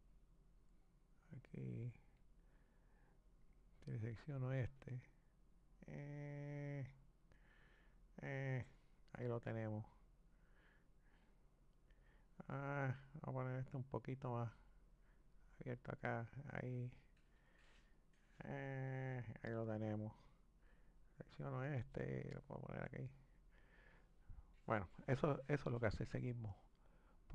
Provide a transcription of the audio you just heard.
Aquí selecciono este. Ahí lo tenemos. Voy a poner esto un poquito más abierto acá. Ahí lo tenemos. Selecciono este y lo puedo poner aquí. Bueno, eso es lo que hace ese gizmo.